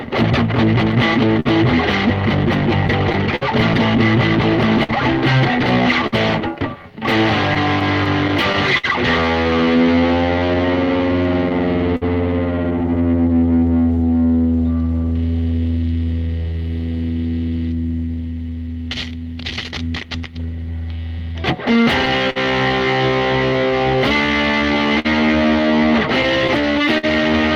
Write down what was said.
(no speech)